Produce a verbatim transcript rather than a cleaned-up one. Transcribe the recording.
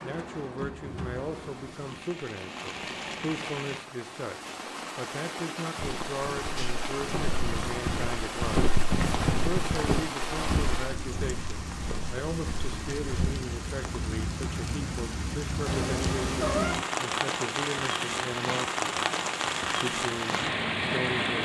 Natural virtues may also become supernatural, truthfulness is such, but that does not withdraw it from the jurisdiction of mankind at large. First I read the conflict of accusation. I almost despair of reading effectively such a heap of misrepresentation and such a vehemence of animosity, which is stories